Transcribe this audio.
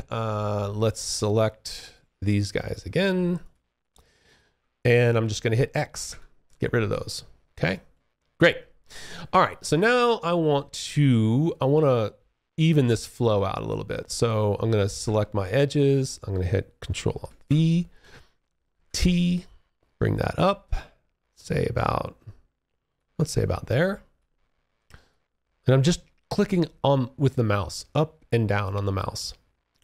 Let's select these guys again. And I'm just going to hit X, get rid of those. Okay, great. All right, so now I want to even this flow out a little bit. So I'm going to select my edges. I'm going to hit Control-V, T, bring that up, let's say about there. And I'm just clicking on with the mouse, up and down on the mouse.